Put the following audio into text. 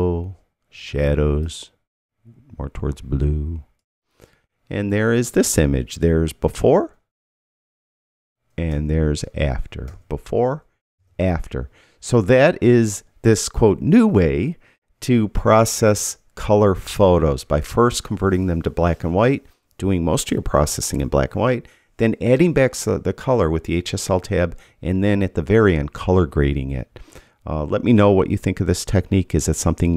shadows, more towards blue. And there is this image. There's before and there's after. Before, after. So that is this, quote, new way to process color photos by first converting them to black and white, doing most of your processing in black and white, then adding back the color with the HSL tab, and then at the very end, color grading it. Let me know what you think of this technique. Is it something